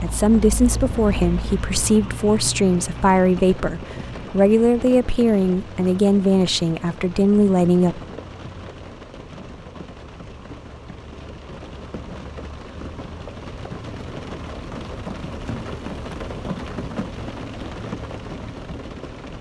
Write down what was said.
At some distance before him, he perceived 4 streams of fiery vapor, regularly appearing and again vanishing after dimly lighting up.